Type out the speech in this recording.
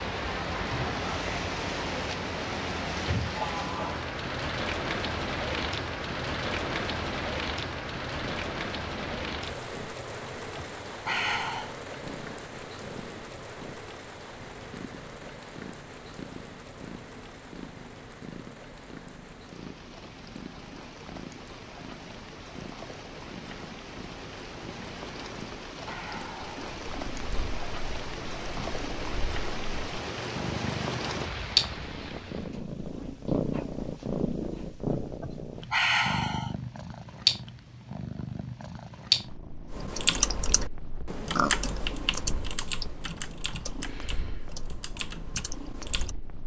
(no speech)